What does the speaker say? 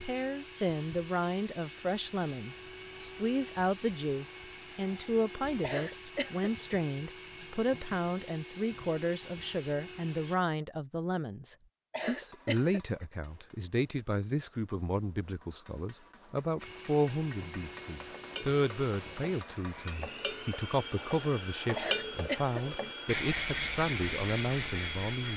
Pare thin the rind of fresh lemons, squeeze out the juice, and to a pint of it, when strained, put 1 3/4 pounds of sugar and the rind of the lemons. This later account is dated by this group of modern biblical scholars about 400 BC. Third Bird failed to return. He took off the cover of the ship and found that it had stranded on a mountain of Armenia.